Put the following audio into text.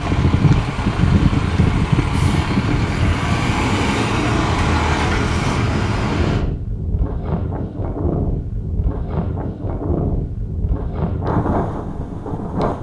(no speech)